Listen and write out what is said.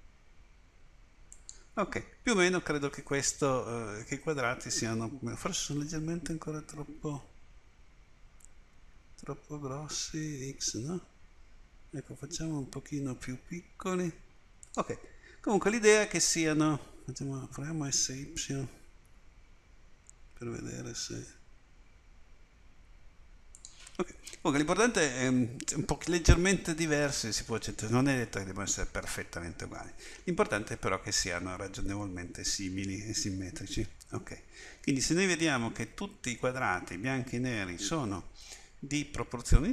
Ok, più o meno credo che che i quadrati siano, forse sono leggermente ancora troppo grossi, x, no? Ecco, facciamo un pochino più piccoli. Ok, comunque l'idea è che siano, proviamo SY per vedere se... Ok, comunque l'importante è un po' leggermente diversi, si può accettare, non è detto che debbano essere perfettamente uguali, l'importante è però che siano ragionevolmente simili e simmetrici. Ok, quindi se noi vediamo che tutti i quadrati bianchi e neri sono di proporzioni